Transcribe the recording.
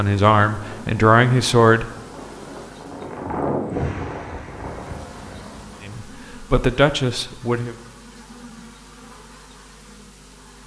on his arm, and drawing his sword. But the Duchess would have